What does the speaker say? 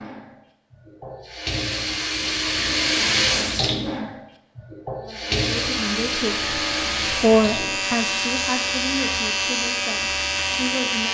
Or as she actually reflected herself, she was